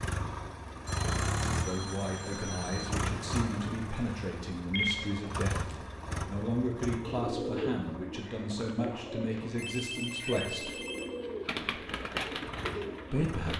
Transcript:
Those wide open eyes, which had seemed to be penetrating the mysteries of death. No longer could he clasp the hand which had done so much to make his existence blessed. Babe had